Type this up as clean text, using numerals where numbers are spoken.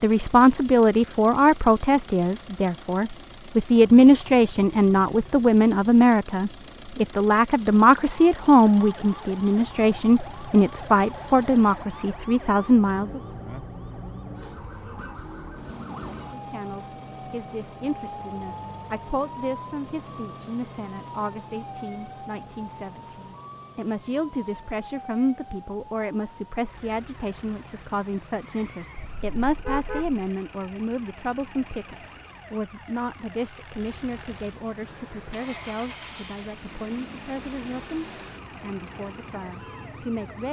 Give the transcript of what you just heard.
The responsibility for our protest is, therefore, with the administration and not with the women of America. If the lack of democracy at home weakens the administration in its fight for democracy 3,000 miles channels is disinterestedness. I quote this from his speech in the Senate, August 18, 1917. It must yield to this pressure from the people, or it must suppress the agitation which was causing such interest. It must pass the amendment or remove the troublesome pickets. Was not the district commissioners who gave orders to prepare the cells, the direct appointments of President Wilson, and before the trial, to make ready